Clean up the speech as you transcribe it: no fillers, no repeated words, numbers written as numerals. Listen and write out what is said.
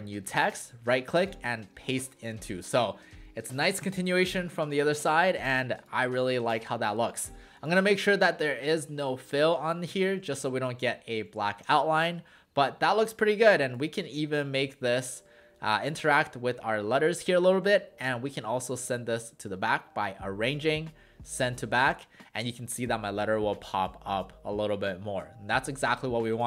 New text, right click and paste into. So it's a nice continuation from the other side, and I really like how that looks. I'm gonna make sure that there is no fill on here just so we don't get a black outline, but that looks pretty good. And we can even make this interact with our letters here a little bit, and we can also send this to the back by arranging send to back, and you can see that my letter will pop up a little bit more. And that's exactly what we want.